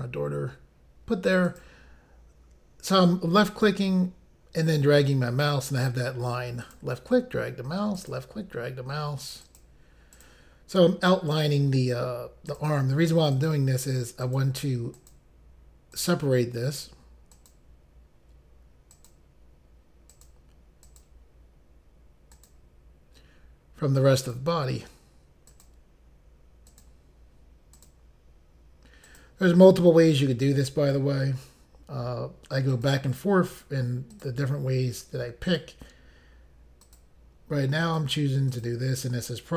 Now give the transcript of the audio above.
door to put there. So I'm left clicking and then dragging my mouse, and I have that line. Left click, drag the mouse, left click, drag the mouse. So I'm outlining the arm. The reason why I'm doing this is I want to separate this. From the rest of the body. There's multiple ways you could do this, by the way. I go back and forth in the different ways that I pick. Right now I'm choosing to do this, and this is